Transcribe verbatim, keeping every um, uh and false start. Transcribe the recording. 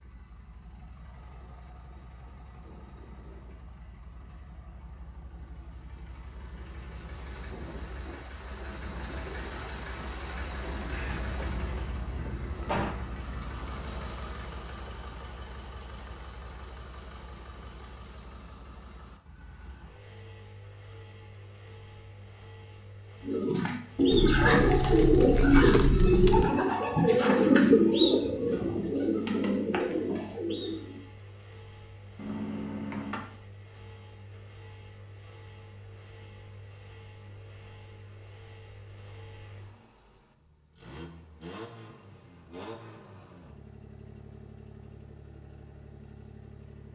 (no speech)